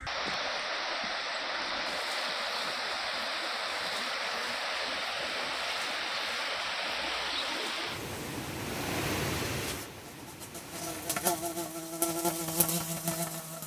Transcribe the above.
(no speech)